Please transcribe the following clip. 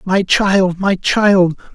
My child,